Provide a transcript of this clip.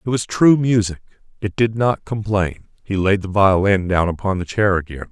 It was true music. It did not complain. He laid the violin down upon the chair again.